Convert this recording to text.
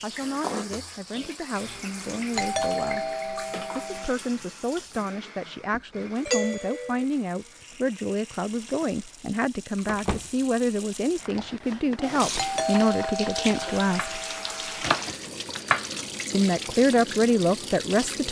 I shall not need it. I've rented the house and I'm going away for a while." Mrs. Perkins was so astonished that she actually went home without finding out where Julia Cloud was going, and had to come back to see whether there was anything she could do to help, in order to get a chance to ask. In that cleared-up, ready look that rests the